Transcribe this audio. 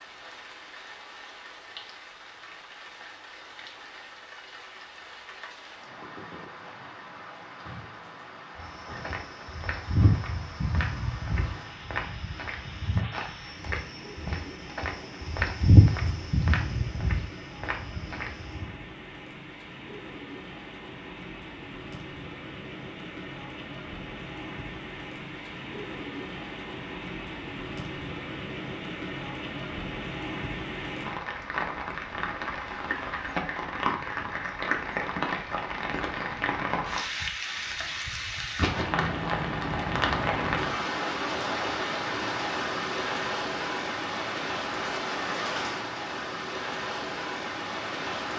(no speech)